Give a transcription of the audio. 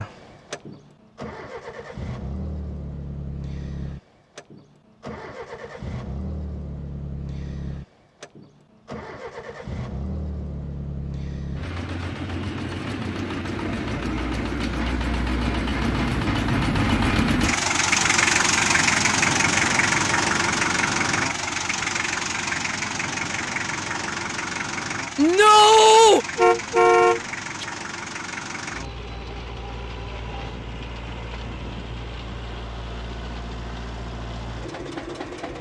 No!